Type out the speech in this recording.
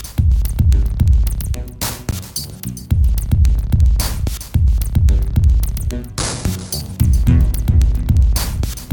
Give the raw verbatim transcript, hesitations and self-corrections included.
(no speech)